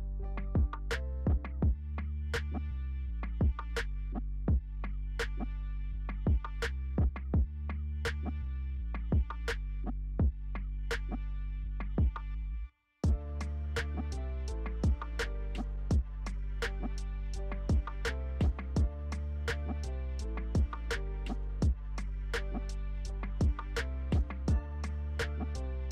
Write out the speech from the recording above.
(no speech)